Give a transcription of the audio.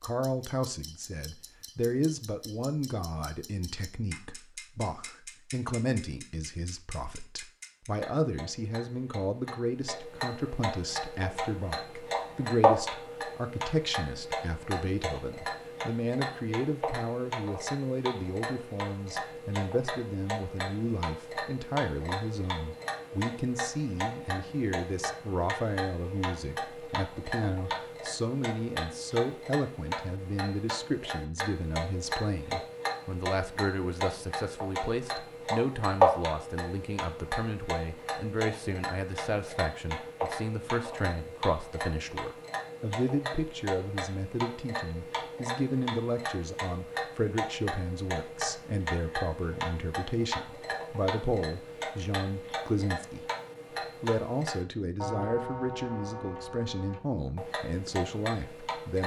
Karl Tausig said, "There is but one God in technique, Bach. In Clementi is his prophet." By others, he has been called the greatest contrapuntist after Bach, the greatest architectonist after Beethoven, the man of creative power who assimilated the older forms and invested them with a new life entirely his own. We can see and hear this Raphael of music at the piano. So many and so eloquent have been the descriptions given of his playing. When the last girder was thus successfully placed, no time was lost in linking up the permanent way, and very soon I had the satisfaction of seeing the first train cross the finished work. A vivid picture of his method of teaching is given in the lectures on Frédéric Chopin's works and their proper interpretation by the Pole Jan Kleczynski. Led also to a desire for richer musical expression in home and social life.